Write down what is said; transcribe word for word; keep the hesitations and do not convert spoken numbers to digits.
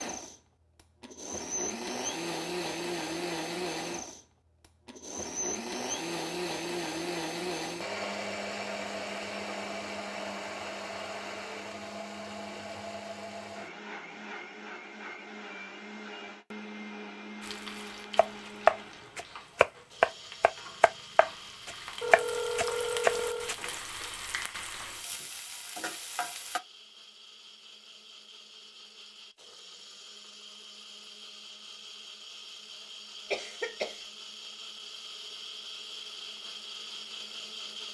(no speech)